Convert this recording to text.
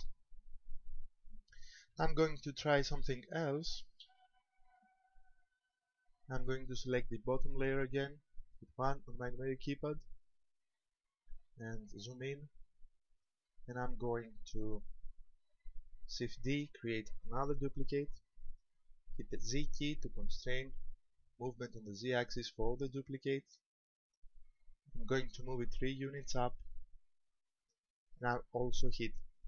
I'm going to try something else. I'm going to select the bottom layer again with 1 on my numeric keypad and zoom in, and I'm going to Shift D, create another duplicate, hit the Z key to constrain movement on the Z axis for the duplicate. I'm going to move it 3 units up. Now also hit